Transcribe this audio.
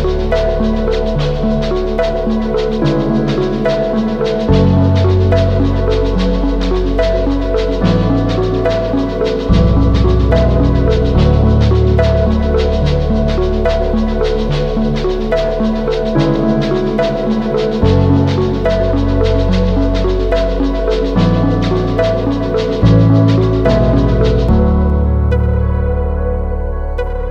(no speech)